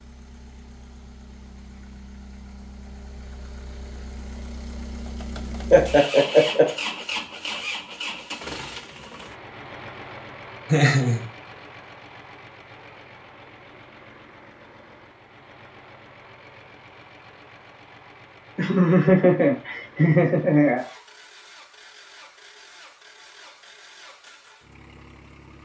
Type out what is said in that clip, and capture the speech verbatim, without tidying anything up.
(no speech)